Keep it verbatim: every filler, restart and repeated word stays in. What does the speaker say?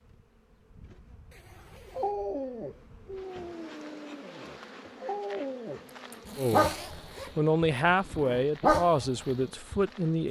Oh. When only halfway, it pauses with its foot in the